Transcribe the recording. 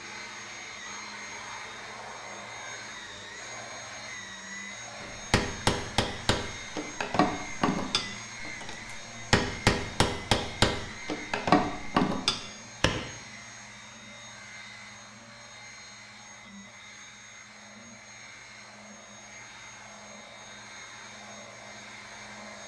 (no speech)